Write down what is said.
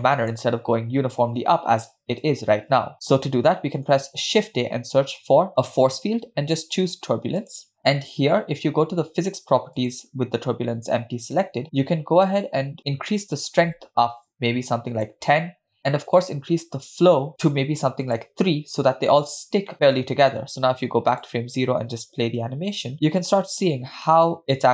manner instead of going uniformly up as it is right now. So to do that, we can press Shift-A and search for a force field and just choose turbulence. And here, if you go to the physics properties with the turbulence empty selected, you can go ahead and increase the strength up, maybe something like 10. And of course, increase the flow to maybe something like 3 so that they all stick fairly together. So now if you go back to frame 0 and just play the animation, you can start seeing how it's